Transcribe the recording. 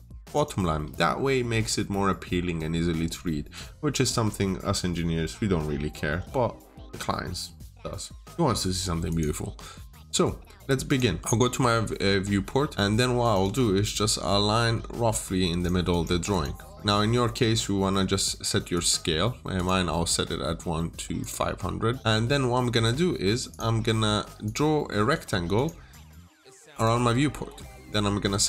bottom line. That way makes it more appealing and easily to read, which is something us engineers, we don't really care, but the clients does. He wants to see something beautiful. So let's begin. I'll go to my viewport, and then what I'll do is just align roughly in the middle of the drawing. Now in your case, you want to just set your scale. Mine, I'll set it at 1 to 500. And then what I'm gonna do is I'm gonna draw a rectangle around my viewport. Then I'm gonna